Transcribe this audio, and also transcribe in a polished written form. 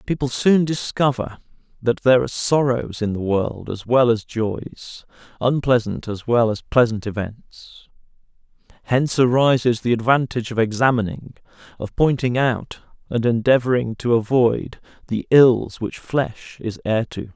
People soon discover that there are sorrows in the world as well as joys, unpleasant as well as pleasant events. Hence arises the advantage of examining, of pointing out, and endeavouring to avoid the ills which flesh is heir to.